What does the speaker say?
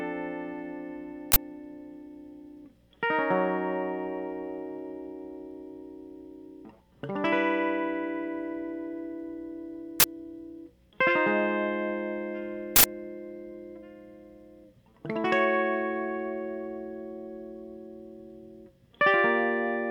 (no speech)